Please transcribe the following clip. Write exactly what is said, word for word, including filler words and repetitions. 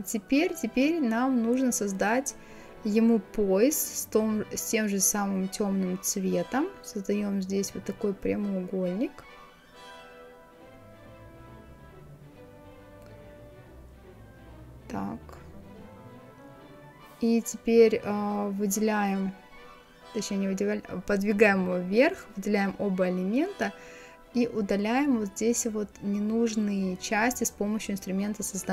Теперь, теперь нам нужно создать ему пояс с, том, с тем же самым темным цветом. Создаем здесь вот такой прямоугольник. Так. И теперь э, выделяем, точнее не выделяем, подвигаем его вверх, выделяем оба элемента и удаляем вот здесь вот ненужные части с помощью инструмента создания.